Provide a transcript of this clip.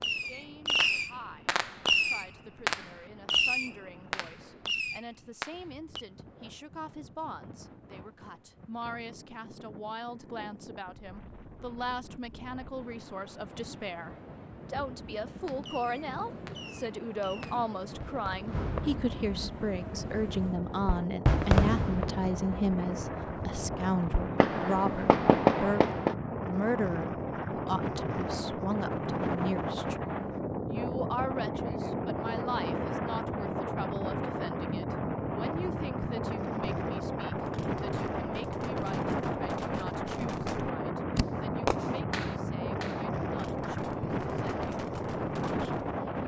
"Shame high!" cried the prisoner in a thundering voice, and at the same instant he shook off his bonds; they were cut. Marius cast a wild glance about him, the last mechanical resource of despair. "Don't be a fool, Coronel," said Udo, almost crying. He could hear Spriggs urging them on and anathematizing him as a scoundrel, robber, burglar, murderer, who ought to be swung up to the nearest tree. "You are wretches, but my life is not worth the trouble of defending it. When you think that you can make me speak, that you can make me write what I do not choose to write, that you can make me say what I do not choose to say."